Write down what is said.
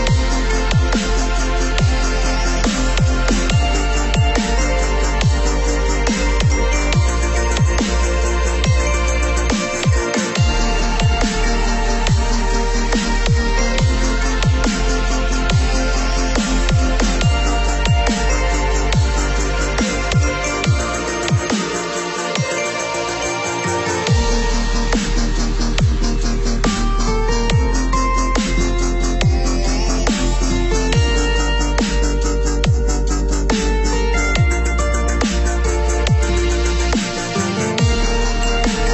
(no speech)